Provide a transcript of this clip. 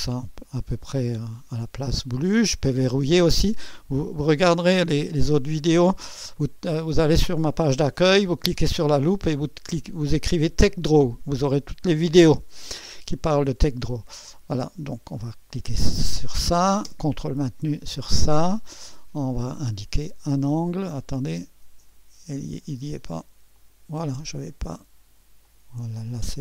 ça à peu près à la place voulue. Je peux verrouiller aussi. Vous regarderez les autres vidéos. Vous allez sur ma page d'accueil, vous cliquez sur la loupe et vous écrivez TechDraw. Vous aurez toutes les vidéos qui parlent de TechDraw. Voilà, donc on va cliquer sur ça, contrôle maintenu sur ça. On va indiquer un angle. Attendez, il n'y est pas. Voilà, je n'avais pas. Voilà, là c'est